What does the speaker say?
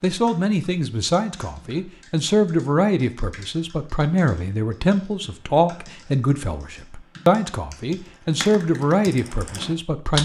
They sold many things besides coffee and served a variety of purposes, but primarily they were temples of talk and good fellowship. Besides coffee and served a variety of purposes, but primarily